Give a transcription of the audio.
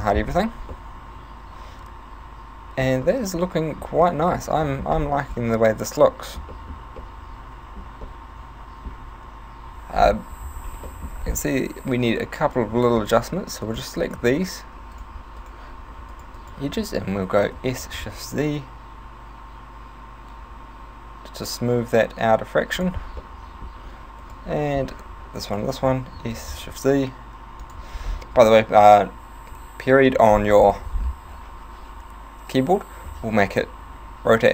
Hide everything. And that is looking quite nice. I'm liking the way this looks. You can see we need a couple of little adjustments, so we'll just select these edges and we'll go S-Shift-Z to smooth that outer fraction, and this one, S-Shift-Z. By the way, period on your keyboard will make it rotate